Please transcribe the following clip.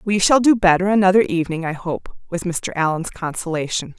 "We shall do better another evening, I hope," was Mr. Allen's consolation.